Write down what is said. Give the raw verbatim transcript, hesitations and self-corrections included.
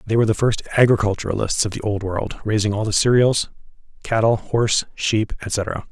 They were the first agriculturalists of the Old World, raising all the cereals, cattle, horse, sheep, et cetera.